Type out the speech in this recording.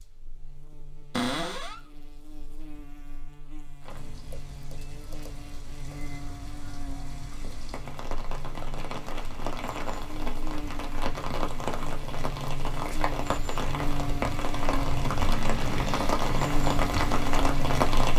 (no speech)